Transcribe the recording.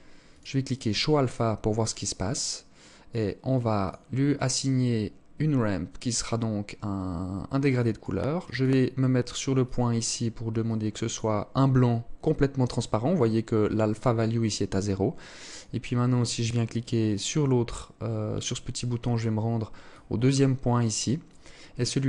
Je vais cliquer Show Alpha pour voir ce qui se passe. Et on va lui assigner une ramp qui sera donc un dégradé de couleur. Je vais me mettre sur le point ici pour demander que ce soit un blanc complètement transparent. Vous voyez que l'alpha value ici est à 0. Et puis maintenant, si je viens cliquer sur l'autre, sur ce petit bouton, je vais me rendre au deuxième point ici. Et celui